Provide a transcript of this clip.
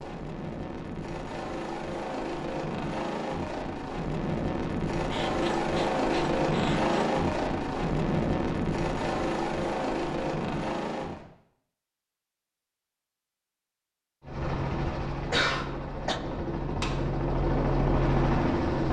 (no speech)